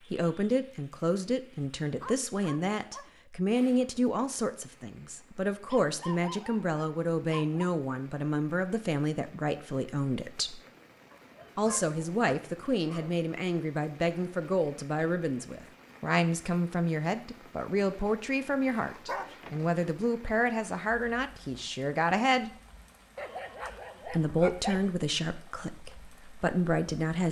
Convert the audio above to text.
He opened it and closed it and turned it this way and that, commanding it to do all sorts of things. But of course, the magic umbrella would obey no one but a member of the family that rightfully owned it. Also, his wife, the queen, had made him angry by begging for gold to buy ribbons with. Rhymes come from your head, but real poetry from your heart. And whether the blue parrot has a heart or not, he's sure got a head. And the bolt turned with a sharp click. Button-Bright did not hesitate.